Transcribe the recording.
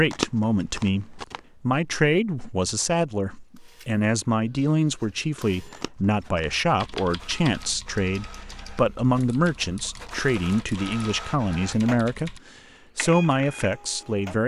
great moment to me. My trade was a saddler, and as my dealings were chiefly not by a shop or chance trade, but among the merchants trading to the English colonies in America, so my effects laid very